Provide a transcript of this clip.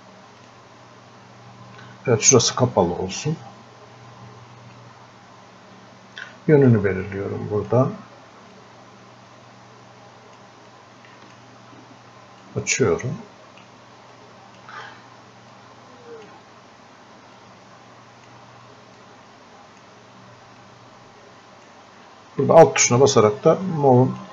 Evet, şurası kapalı olsun. Yönünü belirliyorum burada. Açıyorum. Burada alt tuşuna basarak da Move'un